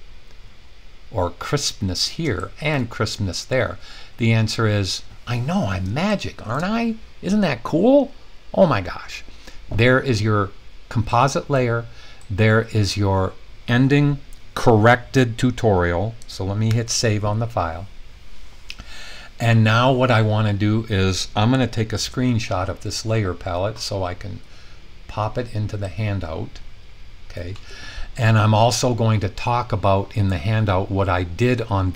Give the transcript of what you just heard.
or crispness here and crispness there? The answer is, I know, I'm magic, aren't I? Isn't that cool? Oh my gosh. There is your composite layer. There is your ending corrected tutorial. So let me hit save on the file. And now what I want to do is I'm going to take a screenshot of this layer palette so I can pop it into the handout. Okay. And I'm also going to talk about in the handout what I did on